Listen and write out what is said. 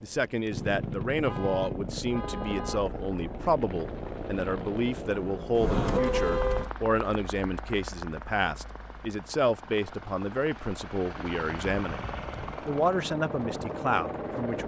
The second is that the reign of law would seem to be itself only probable, and that our belief that it will hold in the future, or in unexamined cases in the past, is itself based upon the very principle we are examining. The water sent up a misty cloud, from which